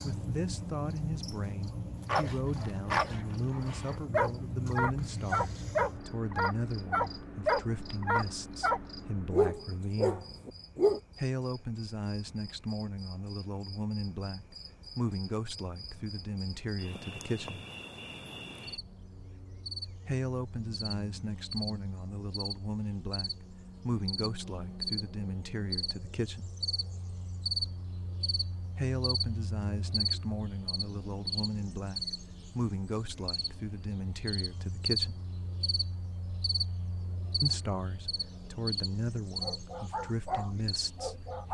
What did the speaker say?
With this thought in his brain, he rode down from the luminous upper world of the moon and stars toward the netherworld of drifting mists in Black Ravine. Hale opened his eyes next morning on the little old woman in black, moving ghost-like through the dim interior to the kitchen. Hale opened his eyes next morning on the little old woman in black, moving ghost-like through the dim interior to the kitchen. Hale opened his eyes next morning on the little old woman in black, moving ghost-like through the dim interior to the kitchen. And stars toward the netherworld of drifting mists